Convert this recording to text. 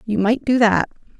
You might do that.